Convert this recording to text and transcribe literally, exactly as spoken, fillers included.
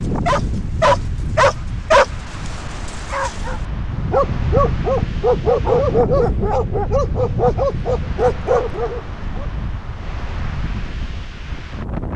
(no speech)